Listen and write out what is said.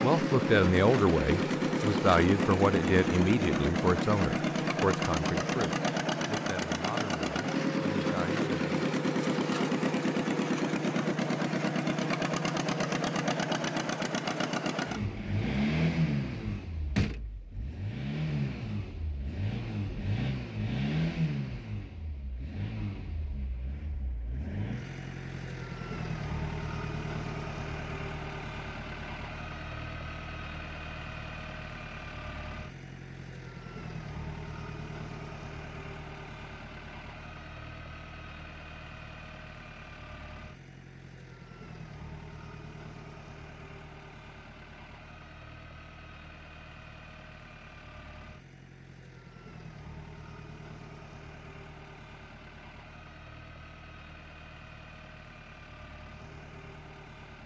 Wealth looked at in the older way was valued for what it did immediately for its owner, for its concrete fruit. Looked at in the modern way, it is valued as